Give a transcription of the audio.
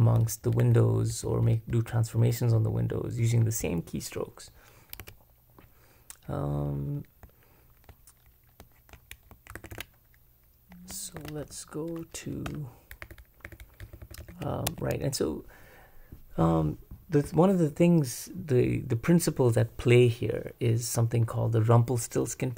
amongst the windows or do transformations on the windows using the same keystrokes. So let's go to right, and so one of the things, the principles at play here is something called the Rumpelstiltskin